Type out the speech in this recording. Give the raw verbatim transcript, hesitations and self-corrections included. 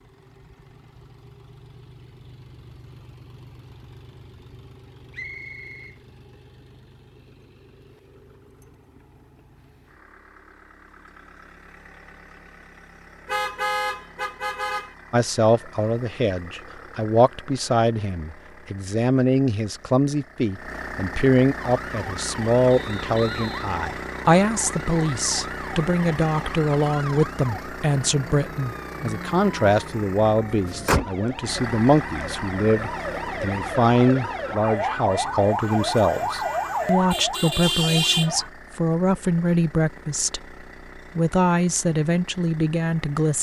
Myself out of the hedge, I walked beside him, examining his clumsy feet and peering up at his small, intelligent eye. I asked the police to bring a doctor along with them, answered Britton. As a contrast to the wild beasts, I went to see the monkeys who lived in a fine, large house all to themselves. I watched the preparations for a rough and ready breakfast, with eyes that eventually began to glisten.